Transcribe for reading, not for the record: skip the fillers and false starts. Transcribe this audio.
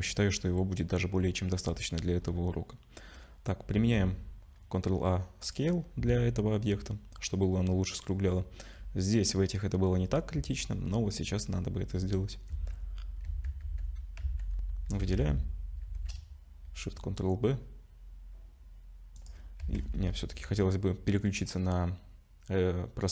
Считаю, что его будет даже более чем достаточно для этого урока. Так, применяем Ctrl-A Scale для этого объекта, чтобы оно лучше скругляло. Здесь в этих это было не так критично, но вот сейчас надо бы это сделать. Выделяем. Shift-Ctrl-B. Мне все-таки хотелось бы переключиться на